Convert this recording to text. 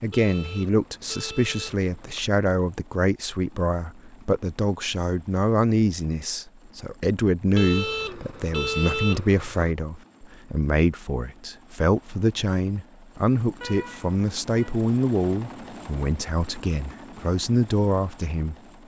Again he looked suspiciously at the shadow of the great sweetbriar, but the dog showed no uneasiness, so Edred knew that there was nothing to be afraid of, and made for it, felt for the chain, unhooked it from the staple in the wall, and went out again, closing the door after him.